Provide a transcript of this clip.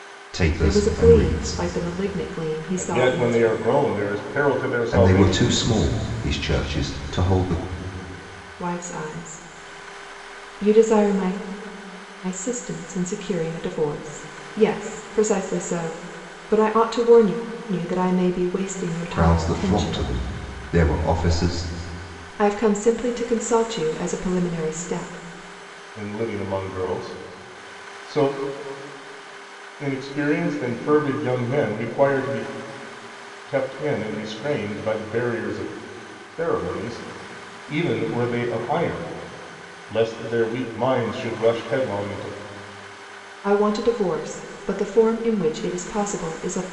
There was a flea, like the malignant flea he saw. Yet when they are grown, there is peril to their salvation. And they were too small, these churches, to hold the wife's eyes. You desire my assistance in securing a divorce. Yes, precisely so. But I ought to warn you that I may be wasting your time. Crowds that flocked to them. There were officers. I have come simply to consult you as a preliminary step. In living among girls. So, inexperienced and fervid young men require to be kept in and restrained by the barriers of ceremonies, even were they of iron, lest their weak minds should rush headlong into. I want a divorce, but the form in which it is possible is a